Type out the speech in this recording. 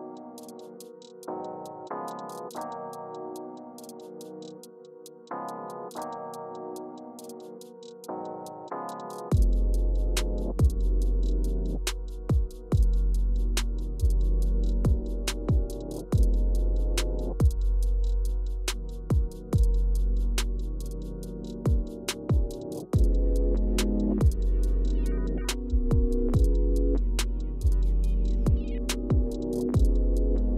(no speech)